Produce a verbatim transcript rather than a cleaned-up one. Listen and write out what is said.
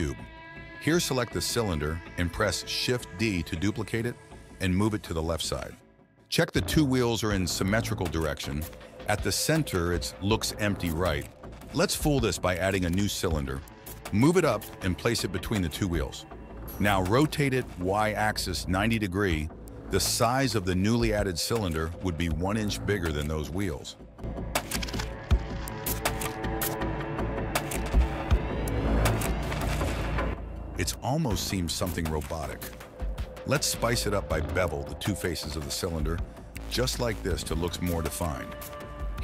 tube. Here, select the cylinder and press Shift D to duplicate it and move it to the left side. Check the two wheels are in symmetrical direction. At the center, it looks empty right. Let's fool this by adding a new cylinder. Move it up and place it between the two wheels. Now rotate it Y-axis ninety degree. The size of the newly added cylinder would be one inch bigger than those wheels. It almost seems something robotic. Let's spice it up by bevel the two faces of the cylinder, just like this, to look more defined.